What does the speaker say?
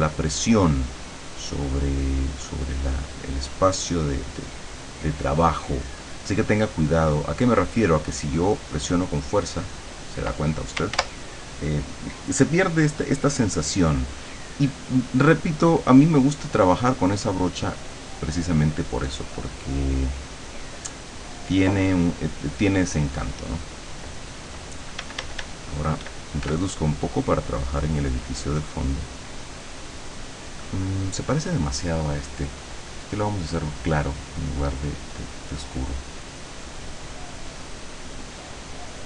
la presión sobre el espacio de trabajo. Así que tenga cuidado. ¿A qué me refiero? A que si yo presiono con fuerza, se da cuenta usted, se pierde esta sensación. Y repito, a mí me gusta trabajar con esa brocha precisamente por eso, porque tiene ese encanto, ¿no? Ahora introduzco un poco para trabajar en el edificio del fondo. Se parece demasiado a este. Aquí lo vamos a hacer claro en lugar de oscuro.